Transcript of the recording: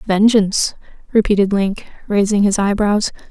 "Vengeance?" repeated Link, raising his eyebrows.